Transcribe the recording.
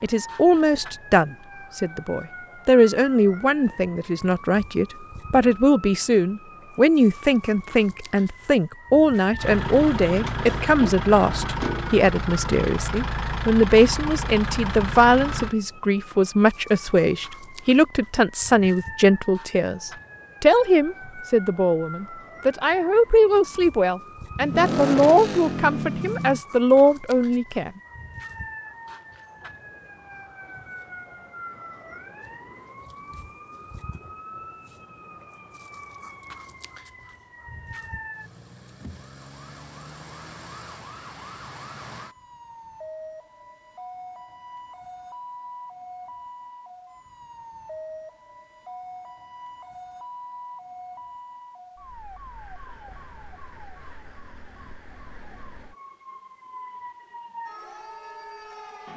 "It is almost done," said the boy. "There is only one thing that is not right yet, but it will be soon. When you think and think and think all night and all day, it comes at last," he added mysteriously. When the basin was emptied the violence of his grief was much assuaged. He looked at Tant Sannie with gentle tears. "Tell him," said the Boer woman, "that I hope he will sleep well, and that the Lord will comfort him as the Lord only can."